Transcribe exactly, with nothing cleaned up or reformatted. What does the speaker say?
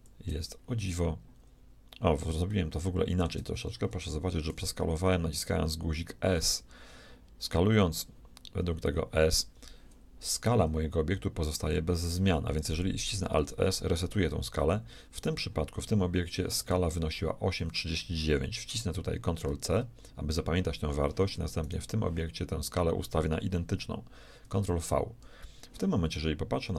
jest o dziwo. O, zrobiłem to w ogóle inaczej troszeczkę. Proszę zobaczyć, że przeskalowałem naciskając guzik S. Skalując według tego S, skala mojego obiektu pozostaje bez zmian, a więc jeżeli ścisnę Alt S, resetuję tą skalę. W tym przypadku, w tym obiekcie skala wynosiła osiem trzydzieści dziewięć. Wcisnę tutaj Ctrl C, aby zapamiętać tę wartość. Następnie w tym obiekcie tę skalę ustawię na identyczną. Ctrl V. W tym momencie, jeżeli popatrzę